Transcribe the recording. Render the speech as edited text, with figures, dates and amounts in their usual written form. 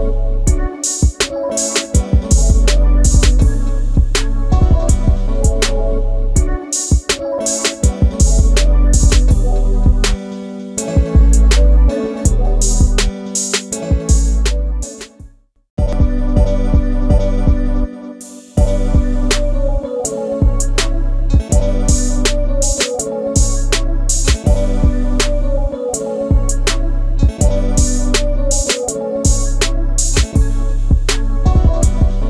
(no speech)